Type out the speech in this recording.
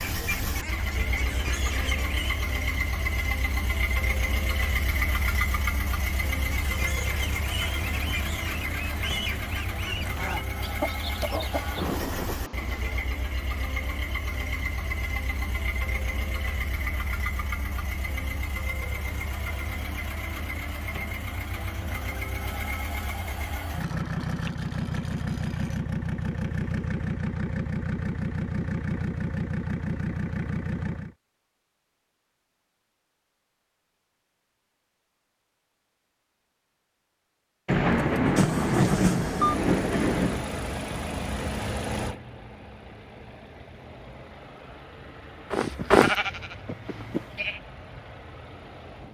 (no speech)